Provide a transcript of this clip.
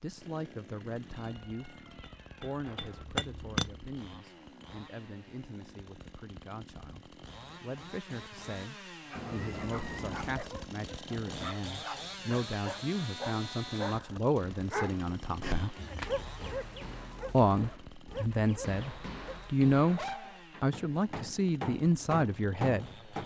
Dislike of the red-tied youth, born of his predatory opinions and evident intimacy with the pretty godchild, led Fisher to say, in his most sarcastic magisterial manner, "No doubt you have found something much lower than sitting on a top hat." Long, and then said, "Do you know, I should like to see the inside of your head.